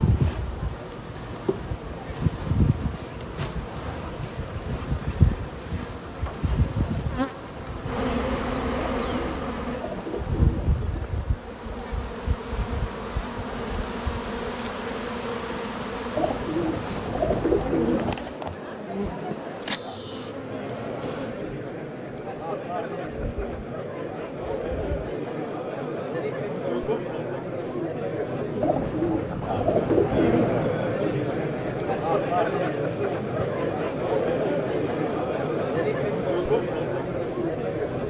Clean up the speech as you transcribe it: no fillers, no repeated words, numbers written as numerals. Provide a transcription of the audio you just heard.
(no speech)